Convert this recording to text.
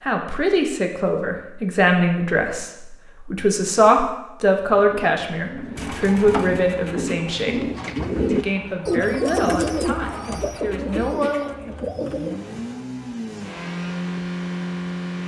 "How pretty," said Clover, examining the dress, which was a soft, dove-colored cashmere trimmed with ribbon of the same shade. It gained but very little at the time. There was no royal